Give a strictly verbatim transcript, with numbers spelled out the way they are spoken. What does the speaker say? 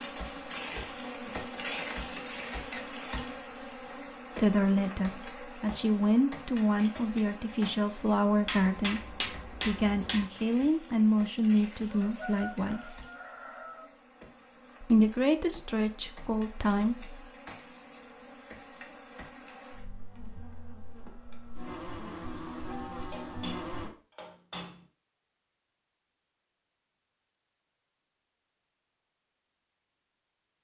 said Arletta, as she went to one of the artificial flower gardens, began inhaling and motioned me to do likewise. In the great stretch called time,